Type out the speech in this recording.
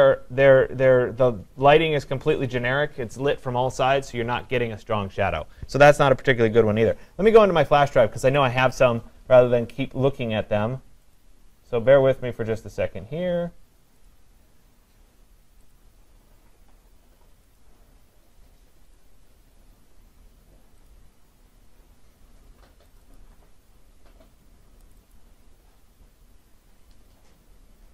the lighting is completely generic. It's lit from all sides, so you're not getting a strong shadow. So that's not a particularly good one either. Let me go into my flash drive, because I know I have some, rather than keep looking at them. So bear with me for just a second here.